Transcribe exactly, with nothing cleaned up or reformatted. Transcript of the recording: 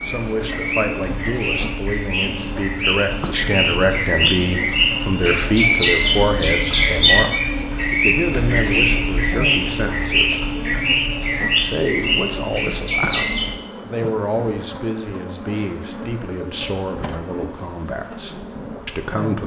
Some wish to fight like duelists, believing it to be correct to stand erect and be from their feet to their foreheads and mark. You could hear the men whisper jerky sentences. Say, what's all this about? They were always busy as bees, deeply absorbed in their little combats. To come to